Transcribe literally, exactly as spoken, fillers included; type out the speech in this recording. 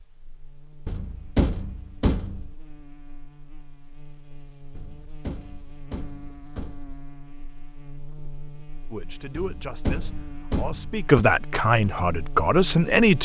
Which, to do it justice, I'll speak of that kind-hearted goddess in any